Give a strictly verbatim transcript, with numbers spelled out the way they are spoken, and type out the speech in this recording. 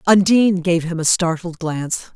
Undine gave him a startled glance.